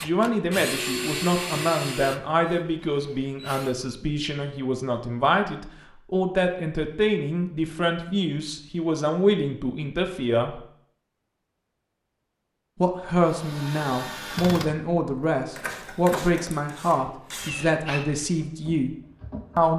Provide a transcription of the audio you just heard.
Giovanni de' Medici was not among them either because being under suspicion he was not invited, or that entertaining different views he was unwilling to interfere. What hurts me now, more than all the rest, what breaks my heart, is that I deceived you. How